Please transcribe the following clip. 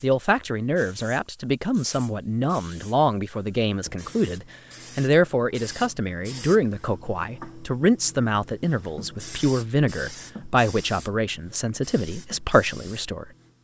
The olfactory nerves are apt to become somewhat numbed long before the game is concluded, and therefore it is customary, during the Kokwai, to rinse the mouth at intervals with pure vinegar, by which operation the sensitivity is partially restored.